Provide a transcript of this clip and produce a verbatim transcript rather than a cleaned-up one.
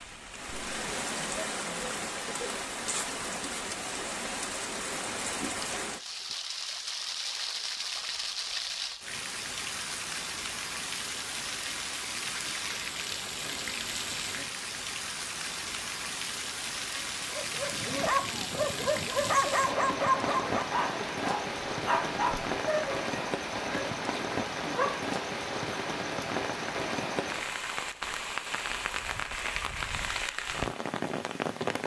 (no speech)